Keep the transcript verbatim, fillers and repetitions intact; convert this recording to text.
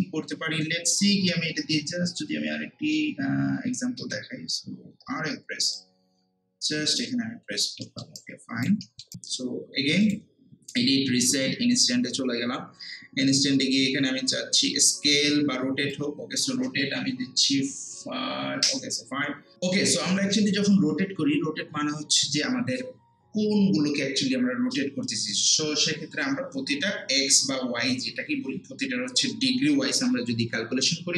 করতে পারি। Let's see কি আমি এটা দিয়ে জাস্ট যদি আমি আরেকটি এক্সাম্পল দেখাই, সো আর প্রেস জাস্ট এখানে আমি প্রেস করলাম, okay fine. So again edit reset ইনস্ট্যান্টে চলে গেলাম। ইনস্ট্যান্টে গিয়ে এখানে আমি চাচ্ছি স্কেল বা রোটেট হোক, ওকে সো রোটেট আমি দিচ্ছি five, okay so five. Okay so আমরা অ্যাকচুয়ালি যখন রোটেট করি, রোটেট মানে হচ্ছে যে আমাদের কোনগুলোকে অ্যাকচুয়ালি আমরা রোটেট করতেছি। সো সেক্ষেত্রে আমরা প্রতিটা এক্স বা ওয়াই যেটাকে বলি প্রতিটার হচ্ছে ডিগ্রি ওয়াইজ আমরা যদি ক্যালকুলেশন করি